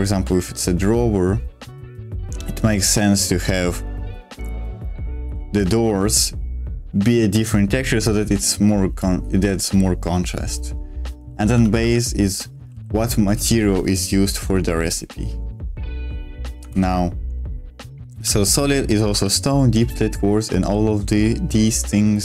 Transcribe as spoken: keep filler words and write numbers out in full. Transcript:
For example, if it's a drawer, it makes sense to have the doors be a different texture so that it's more con it adds more contrast. And then base is what material is used for the recipe. Now, so solid is also stone, deep slate quartz, and all of the these things